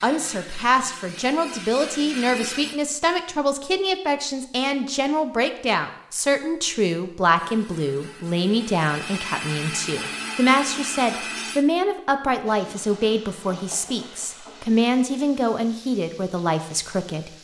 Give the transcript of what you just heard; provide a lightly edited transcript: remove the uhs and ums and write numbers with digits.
unsurpassed for general debility, nervous weakness, stomach troubles, kidney infections, and general breakdown. Certain true black and blue lay me down and cut me in two. The master said, "The man of upright life is obeyed before he speaks. Commands even go unheeded where the life is crooked."